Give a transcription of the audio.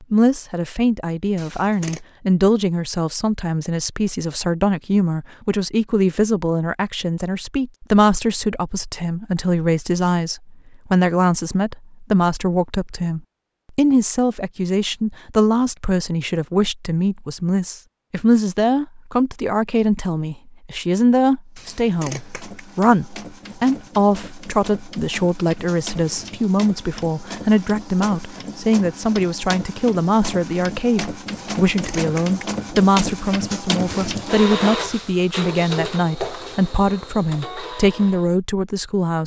Mliss had a faint idea of irony, indulging herself sometimes in a species of sardonic humor, which was equally visible in her actions and her speech. The master stood opposite to him until he raised his eyes. When their glances met, the master walked up to him. In his self-accusation, the last person he should have wished to meet was Mliss. "If Mliss is there, come to the arcade and tell me. If she isn't there, stay home. Run!" And off trotted the short-legged Aristides a few moments before, and had dragged him out, saying that somebody was trying to kill the master at the arcade. Wishing to be alone, the master promised Mr. Morpher that he would not seek the agent again that night, and parted from him, taking the road toward the schoolhouse.